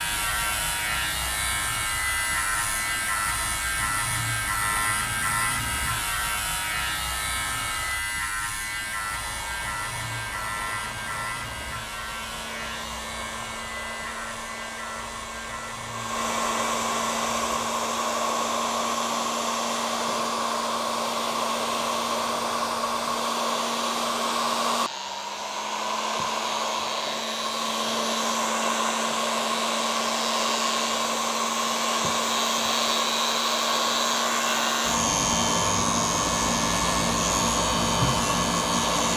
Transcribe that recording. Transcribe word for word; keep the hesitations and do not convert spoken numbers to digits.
(no speech)